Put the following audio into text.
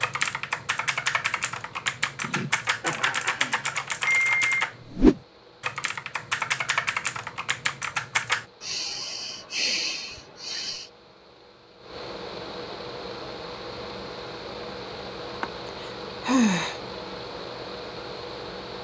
(no speech)